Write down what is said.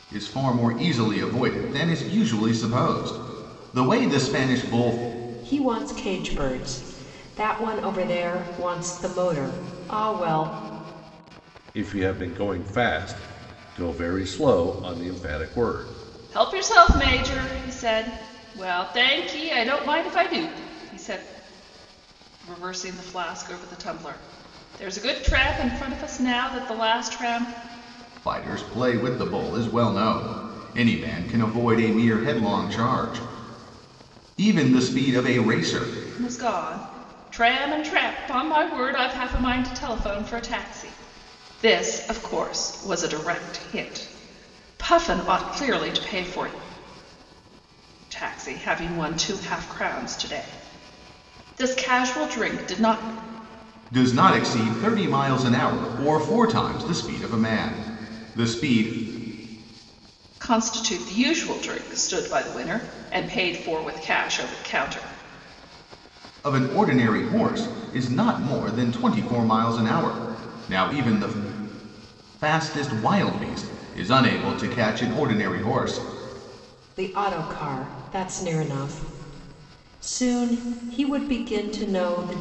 is far more easily avoided than is usually supposed. The way the Spanish bull... He wants cage birds. That one over there wants the motor. Ah, well. If you have been going fast, go very slow on the emphatic word. Help yourself, Major, he said. Well, thank ye, I don't mind if I do, he said, reversing the flask over the tumbler. There's a good tramp in front of us now that the last tramp... Fighters play with the bull is well known. Any man can avoid a mere headlong charge. Even the speed of a racer was gone. Tram and tramp, upon my word, I've half a mind to telephone for a taxi. This, of course, was a direct hint. Puffin ought clearly to pay for it. Taxi, having won 2 half-crowns today. This casual drink does not exceed 30 miles an hour, or 4 times the speed of a man. The speed constitute the usual drink stood by the winner and paid for with cash over the counter of an ordinary horse is not more than 24 miles an hour. Now even the fastest wild beast is unable to catch an ordinary horse. The auto car, that's near enough. Soon he would begin to know the